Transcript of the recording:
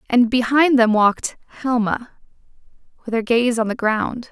and behind them walked Helma, with her gaze on the ground.